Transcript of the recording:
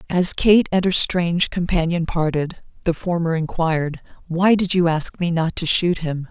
As Kate and her strange companion parted, the former inquired, "Why did you ask me not to shoot him?"